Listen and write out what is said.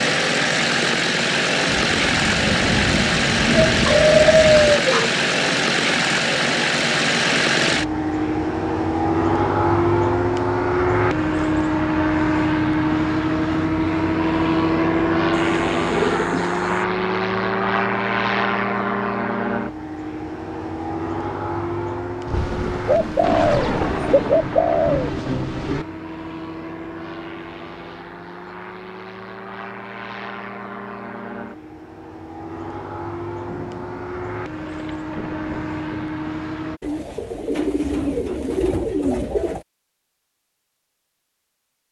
(no speech)